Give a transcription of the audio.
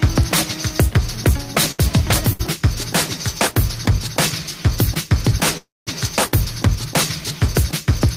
(no speech)